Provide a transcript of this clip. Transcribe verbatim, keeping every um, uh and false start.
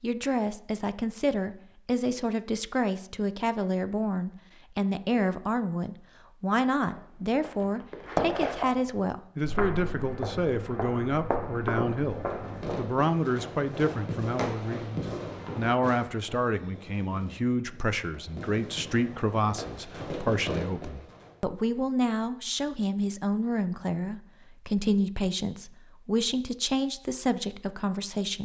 Your dress, as I consider, is a sort of disgrace to a cavalier born, and the heir of Arnwood. Why not, therefore, take its hat as well? It is very difficult to say if we're going up or downhill. The barometer is quite different from outward readings. An hour after starting, we came on huge pressures and great street crevasses, partially open. But we will now show him his own room, Clara, continued Patience, wishing to change the subject of conversation.